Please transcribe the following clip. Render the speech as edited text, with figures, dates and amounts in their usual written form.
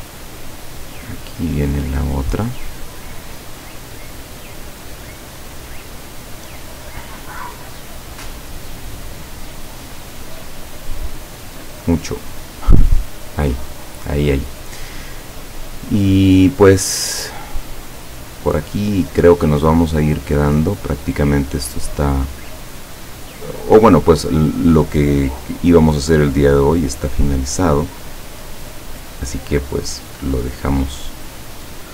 Aquí viene la otra. Mucho. Ahí. Y pues por aquí creo que nos vamos a ir quedando. Prácticamente esto está, o bueno, pues lo que íbamos a hacer el día de hoy está finalizado, así que pues lo dejamos